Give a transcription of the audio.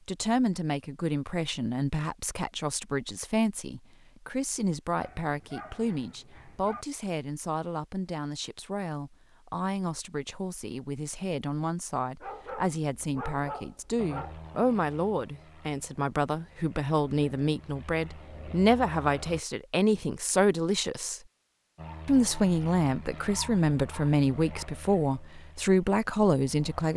Determined to make a good impression and perhaps catch Osterbridge's fancy, Chris, in his bright parakeet plumage, bobbed his head and sidled up and down the ship's rail, eyeing Osterbridge Horsey with his head on one side, as he had seen parakeets do. "Oh, my lord," answered my brother, who beheld neither meat nor bread, "never have I tasted anything so delicious." From the swinging lamp that Chris remembered from many weeks before, through black hollows into